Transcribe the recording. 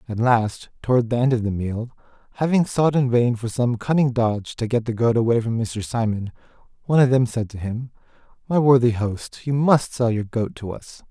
At last, toward the end of the meal, having sought in vain for some cunning dodge to get the goat away from Mr. Simon, one of them said to him, "My worthy host, you must sell your goat to us."